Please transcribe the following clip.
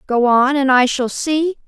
Go on, and I shall see.